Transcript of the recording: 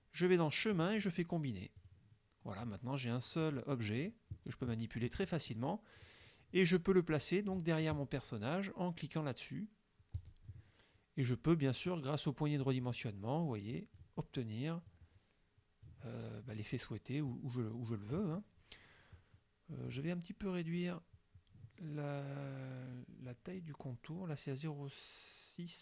Je vais dans chemin et je fais combiner. Voilà, maintenant j'ai un seul objet que je peux manipuler très facilement et je peux le placer donc derrière mon personnage en cliquant là-dessus. Et je peux bien sûr, grâce au poignet de redimensionnement, vous voyez, obtenir l'effet souhaité où je le veux. Hein. Je vais un petit peu réduire la taille du contour. Là c'est à 0,6.